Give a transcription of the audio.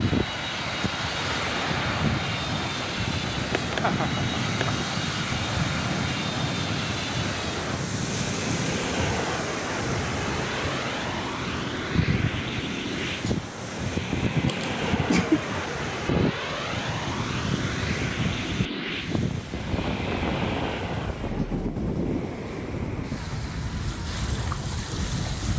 (no speech)